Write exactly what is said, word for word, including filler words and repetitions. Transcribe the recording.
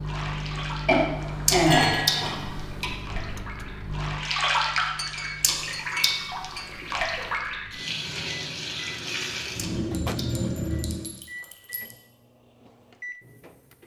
(no speech)